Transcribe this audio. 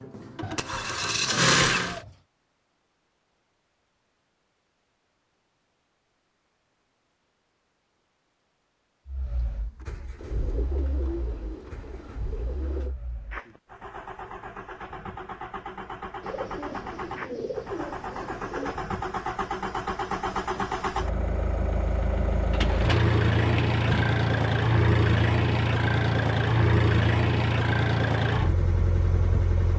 (no speech)